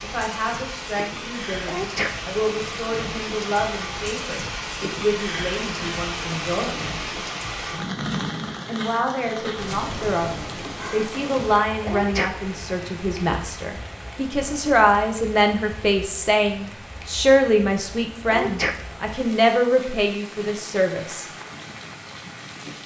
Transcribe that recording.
If I have the strength to rebuild, I will restore the Hindu love and sacred, which with his lady he once enjoyed. And while they are taking off their armor, they see the lion running up in search of his master. He kisses her eyes and then her face, saying, "Surely, my sweet friend, I can never repay you for this service."